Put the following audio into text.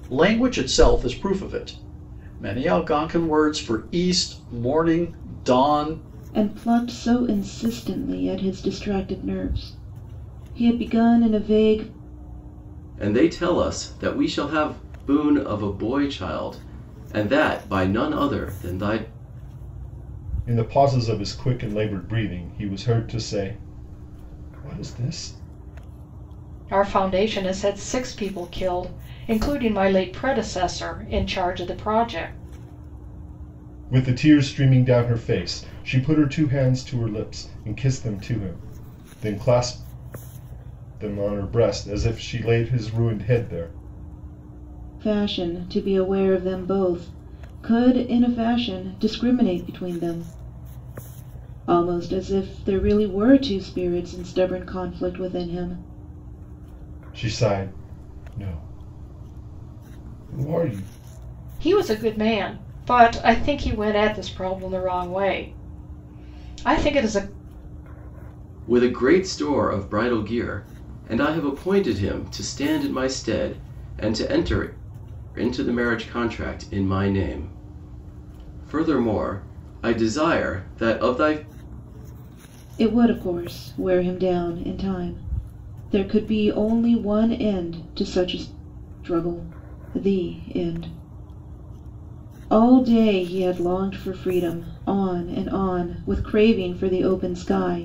Language itself is proof of it. Many Algonquin words for east, morning, dawn, and plucked so insistently at his distracted nerves. He had begun in a vague, "And they tell us that we shall have boon of a boy child, and that by none other than thy..." In the pauses of his quick and labored breathing, he was heard to say, "What is this?" "Our foundation has had 6 people killed, including my late predecessor in charge of the project." With the tears streaming down her face, she put her 2 hands to her lips and kissed them to him, then clasped them on her breast as if she laid his ruined head there. Fashion, to be aware of them both, could, in a fashion, discriminate between them. Almost as if there really were 2 spirits in stubborn conflict within him. She sighed. "No. Who are you?" "He was a good man, but I think he went at this problem the wrong way. I think it is with a great store of bridal gear, and I have appointed him to stand in my stead and to enter into the marriage contract in my name. Furthermore, I desire that of thy..." It would, of course, wear him down in time. There could be only one end to such a struggle, the end. All day he had longed for freedom, on and on, with craving for the open sky.